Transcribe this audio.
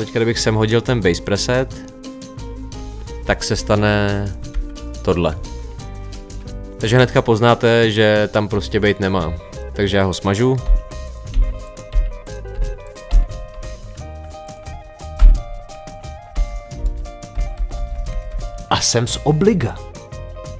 Teďka kdybych sem hodil ten base preset, tak se stane tohle. Takže hnedka poznáte, že tam prostě být nemá. Takže já ho smažu. A jsem z obliga.